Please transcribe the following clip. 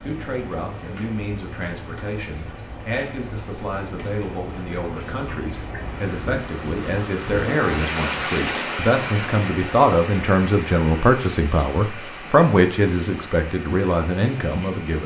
New trade routes and new means of transportation add to the supplies available in the older countries as effectively as if their areas weren't increased. Investments come to be thought of in terms of general purchasing power, from which it is expected to realize an income of a given